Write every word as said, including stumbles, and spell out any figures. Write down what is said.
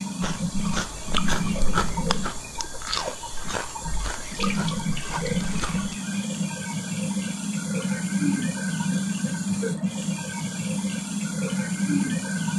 (no speech)